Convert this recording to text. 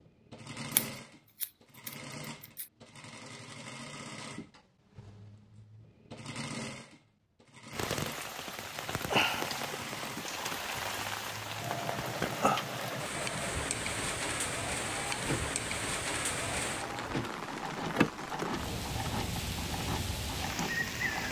(no speech)